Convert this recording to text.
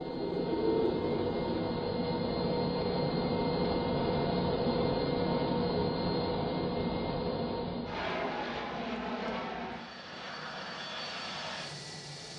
(no speech)